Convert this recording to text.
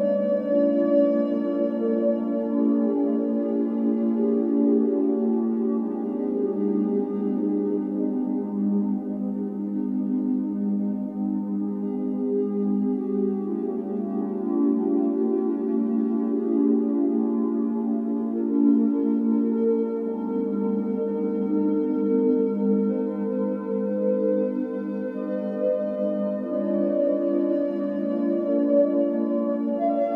(no speech)